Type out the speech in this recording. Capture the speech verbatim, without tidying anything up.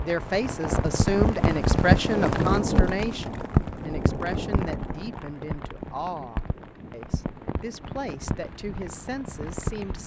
Their faces assumed an expression of consternation, an expression that deepened into awe. This place that to his senses seemed